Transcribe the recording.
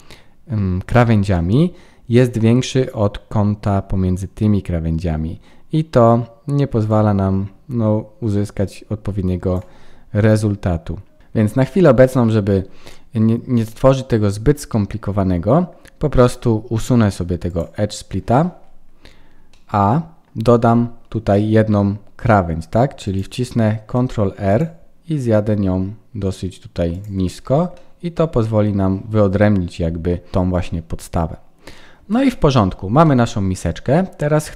krawędziami jest większy od kąta pomiędzy tymi krawędziami i to nie pozwala nam uzyskać odpowiedniego rezultatu. Więc na chwilę obecną, żeby nie stworzyć tego zbyt skomplikowanego, po prostu usunę sobie tego edge splita, a dodam tutaj jedną krawędź, tak? Czyli wcisnę Ctrl R i zjadę nią dosyć tutaj nisko i to pozwoli nam wyodrębnić jakby tą właśnie podstawę. No i w porządku, mamy naszą miseczkę. Teraz